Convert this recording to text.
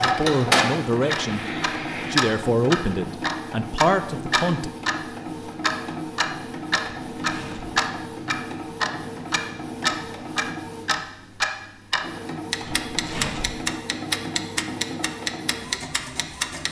bore no direction. She therefore opened it, and part of the content